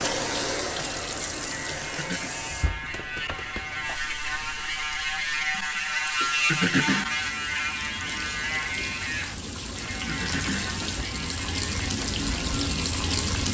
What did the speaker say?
(no speech)